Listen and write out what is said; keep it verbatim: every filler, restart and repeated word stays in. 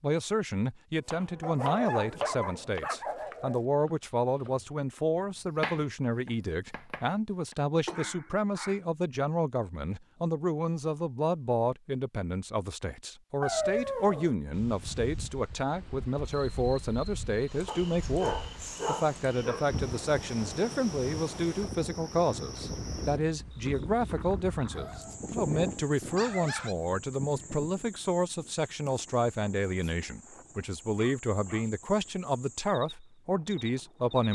By assertion, he attempted to annihilate seven states, and the war which followed was to enforce the Revolutionary Edict and to establish the supremacy of the general government on the ruins of the blood-bought independence of the states. For a state or union of states to attack with military force another state is to make war. The fact that it affected the sections differently was due to physical causes, that is, geographical differences. I omit to refer once more to the most prolific source of sectional strife and alienation, which is believed to have been the question of the tariff or duties upon